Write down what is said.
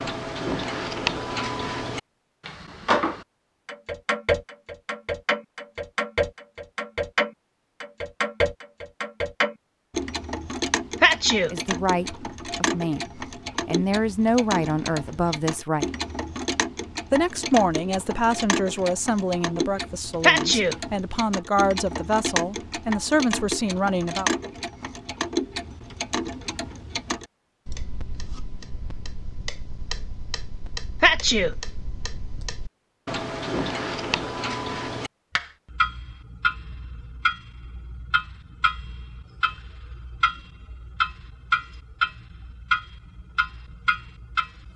Is the right of man, and there is no right on earth above this right. The next morning, as the passengers were assembling in the breakfast saloons, and upon the guards of the vessel, and the servants were seen running about. Pat you!